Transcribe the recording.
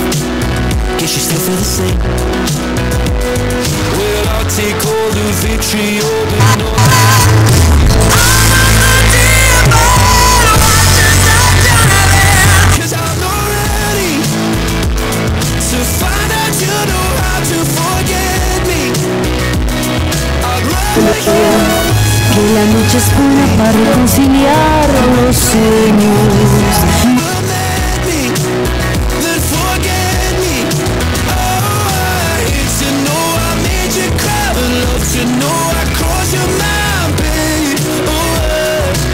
Guess you still feel the same. Well, I'll take all the vitriol, but no. Cause I'm not ready to find out you know how to forget me. Que la noche es buena para reconciliar los sueños.